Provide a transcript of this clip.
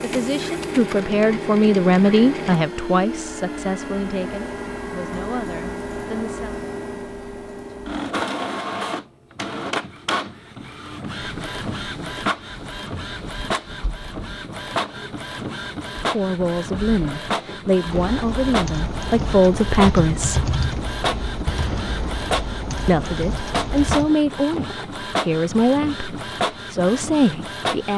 The physician who prepared for me the remedy I have twice successfully taken was no other than the cellar. Four rolls of linen, laid one over the other like folds of papyrus. Melted it, and so made oil. Here is my lamp. So saying, the